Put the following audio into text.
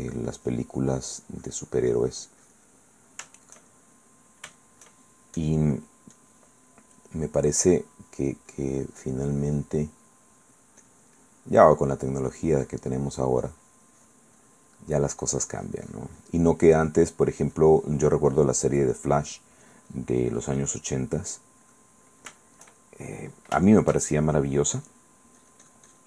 las películas de superhéroes. Y me parece que finalmente, ya con la tecnología que tenemos ahora, ya las cosas cambian, ¿no? Y no que antes, por ejemplo, yo recuerdo la serie de Flash de los años 80. A mí me parecía maravillosa.